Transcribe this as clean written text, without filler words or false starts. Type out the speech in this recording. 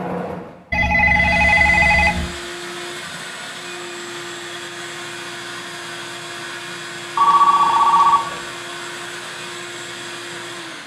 (no speech)